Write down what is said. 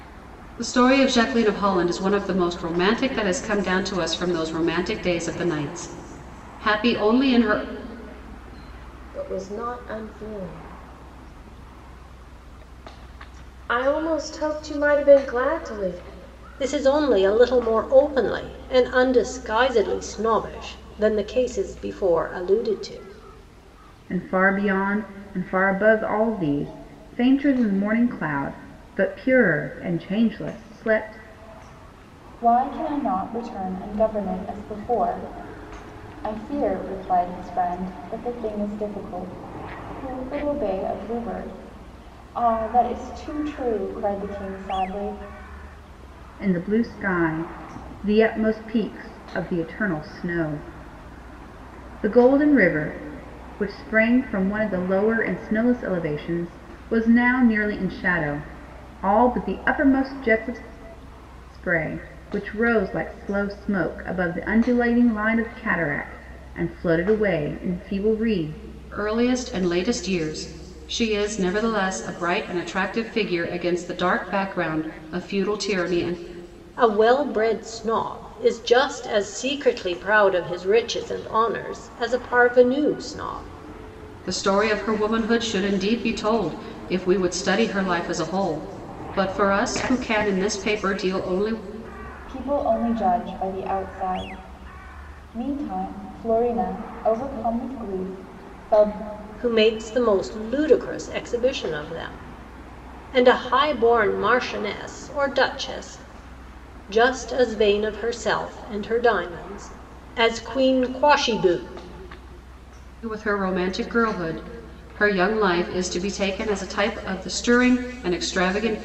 The story of Jacqueline of Holland is one of the most romantic that has come down to us from those romantic days of the knights. Happy only in her... but was not unfeeling. I almost hoped you might have been glad to leave. This is only a little more openly and undisguisedly snobbish than the cases before alluded to. And far beyond and far above all these, fainter than the morning cloud, but purer and changeless, slept. Why can I not return and govern it as before? I fear, replied his friend, that the thing is difficult. Who would obey a bluebird? Ah, that is too true, cried the king sadly. In the blue sky, the utmost peaks of the eternal snow. The golden river, which sprang from one of the lower and snowless elevations, was now nearly in shadow, all but the uppermost jets of spray, which rose like slow smoke above the undulating line of the cataract, and floated away in feeble reeds. Earliest and latest years, she is nevertheless a bright and attractive figure against the dark background of feudal tyranny. And a well-bred snob is just as secretly proud of his riches and honors as a parvenu snob. The story of her womanhood should indeed be told, if we would study her life as a whole. But for us, who can in this paper deal only... People only judge by the outside. Meantime, Florina, overcome with grief, who makes the most ludicrous exhibition of them, and a high-born marchioness or duchess, just as vain of herself and her diamonds as Queen Quashyboo. With her romantic girlhood, her young life is to be taken as a type of the stirring and extravagant